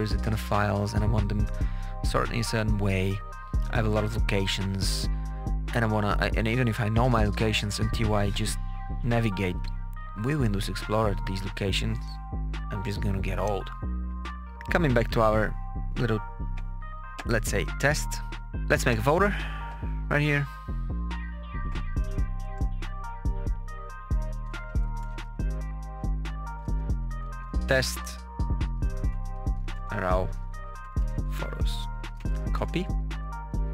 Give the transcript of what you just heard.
There's a ton of files and I want them sorted in a certain way. I have a lot of locations and and even if I know my locations until I just navigate with Windows Explorer to these locations, I'm just gonna get old. Coming back to our little, let's say, test, let's make a folder right here. Test raw photos. Copy.